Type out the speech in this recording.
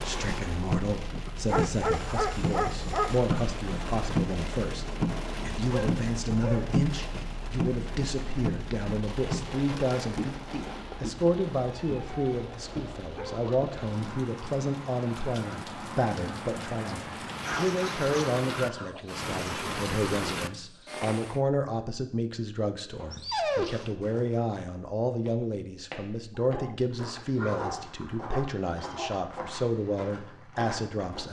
Stricken immortal, said the second husky voice, more husky if possible than the first. If you had advanced another inch, you would have disappeared down an abyss 3,000 feet deep. Escorted by 2 or 3 of the schoolfellows, I walked home through the pleasant autumn twilight, battered but triumphant. Hugo hurried on the dressmaking establishment at her residence, on the corner opposite Meeks's drugstore, and kept a wary eye on all the young ladies from Miss Dorothy Gibbs's Female Institute who patronized the shop for soda water, acid drops,